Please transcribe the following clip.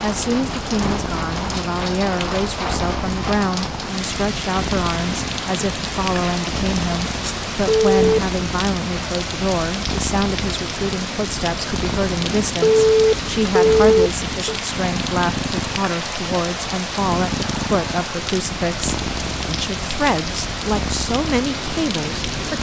As soon as the king was gone, La Valliere raised herself from the ground, and stretched out her arms, as if to follow and detain him; but when, having violently closed the door, the sound of his retreating footsteps could be heard in the distance, she had hardly sufficient strength left to totter towards and fall at the foot of her crucifix. "Wretched threads, like so many cables, for